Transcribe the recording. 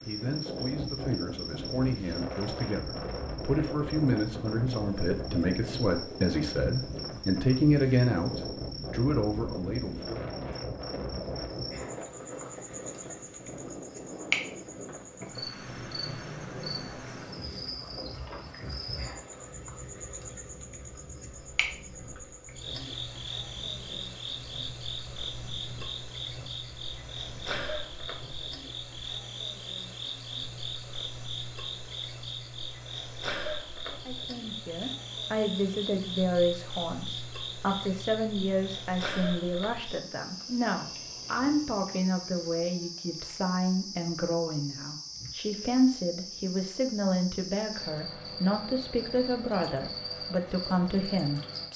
He then squeezed the fingers of his horny hand close together, put it for a few minutes under his armpit to make it sweat, as he said, and taking it again out, drew it over a ladle full. Here, I visited various haunts. After 7 years, I simply rushed at them. No, I'm talking of the way you keep sighing and growing now. She fancied he was signaling to beg her not to speak to her brother, but to come to him.